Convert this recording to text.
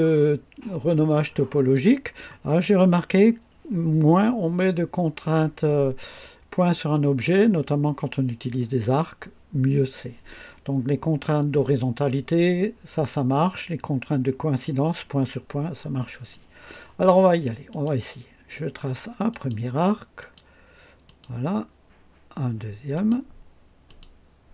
renommage topologique, j'ai remarqué moins on met de contraintes point sur un objet, notamment quand on utilise des arcs, mieux c'est. Donc les contraintes d'horizontalité, ça marche. Les contraintes de coïncidence, point sur point, ça marche aussi. Alors on va y aller, on va essayer. Je trace un premier arc, voilà, un deuxième.